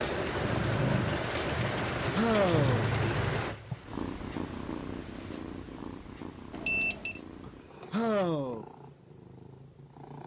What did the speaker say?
Oh. Oh.